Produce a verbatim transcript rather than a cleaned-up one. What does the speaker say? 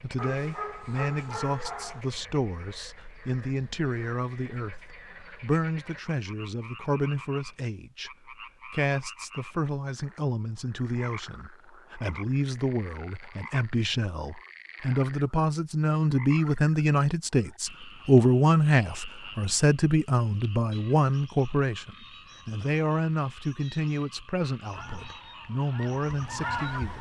Today, man exhausts the stores in the interior of the earth, burns the treasures of the Carboniferous age, casts the fertilizing elements into the ocean, and leaves the world an empty shell. And of the deposits known to be within the United States, over one half are said to be owned by one corporation, and they are enough to continue its present output no more than sixty years.